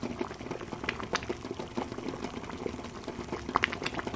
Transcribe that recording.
(no speech)